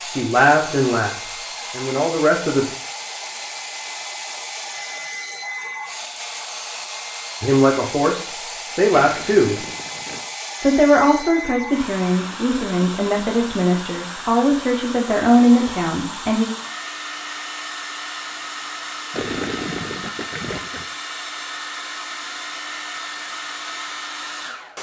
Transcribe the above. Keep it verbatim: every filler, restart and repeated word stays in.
She laughed and laughed, and when all the rest of the him like a horse, they laughed too. But there were also Presbyterians, Lutherans, and Methodist ministers, all with churches of their own in the town, and he